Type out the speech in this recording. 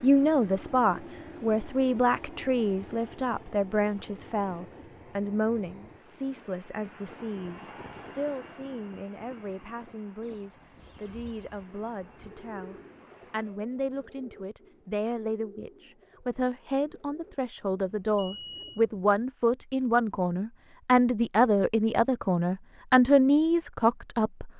You know the spot where 3 black trees lift up their branches fell, and moaning, ceaseless as the seas, still seem in every passing breeze the deed of blood to tell. And when they looked into it, there lay the witch, with her head on the threshold of the door, with 1 foot in one corner, and the other in the other corner, and her knees cocked up,